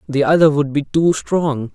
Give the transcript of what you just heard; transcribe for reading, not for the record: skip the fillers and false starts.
The other would be too strong.